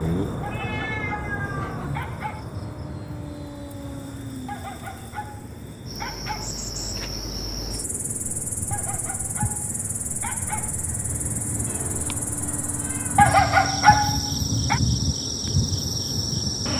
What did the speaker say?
(no speech)